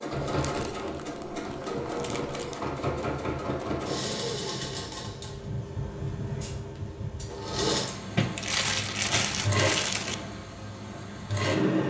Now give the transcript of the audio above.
(no speech)